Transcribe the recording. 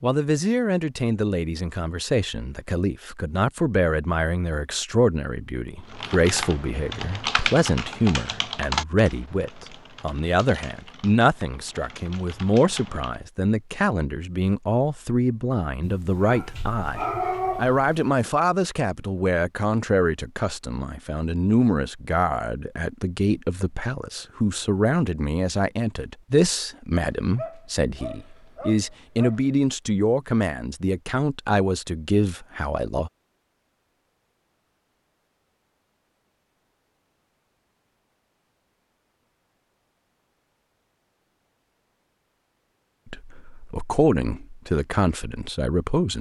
While the vizier entertained the ladies in conversation, the caliph could not forbear admiring their extraordinary beauty, graceful behavior, pleasant humor, and ready wit. On the other hand, nothing struck him with more surprise than the calendars being all three blind of the right eye. I arrived at my father's capital where, contrary to custom, I found a numerous guard at the gate of the palace, who surrounded me as I entered. "This, madam," said he, "is, in obedience to your commands, the account I was to give how I lost according to the confidence I repose in